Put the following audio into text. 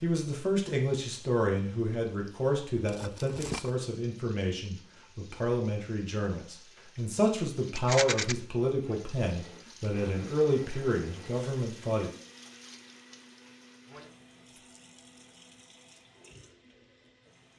He was the first English historian who had recourse to that authentic source of information of parliamentary journals, and such was the power of his political pen that at an early period government thought it